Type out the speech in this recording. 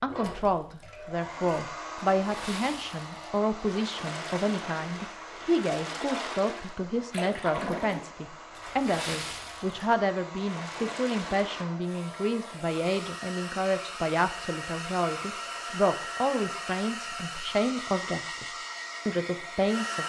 Uncontrolled, therefore, by apprehension or opposition of any kind, he gave full scope to his natural propensity, and every, which had ever been his ruling passion being increased by age and encouraged by absolute authority, broke all restraints and shame of justice. Hundreds of pains of